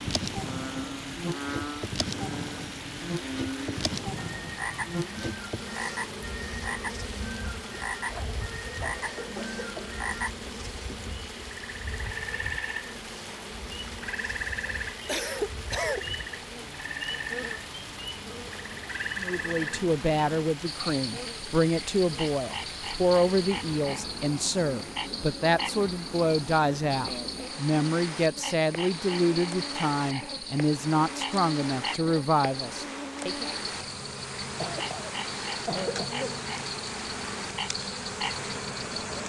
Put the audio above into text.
To a batter with the cream. Bring it to a boil. Pour over the eels and serve. But that sort of glow dies out. Memory gets sadly diluted with time and is not strong enough to revive us.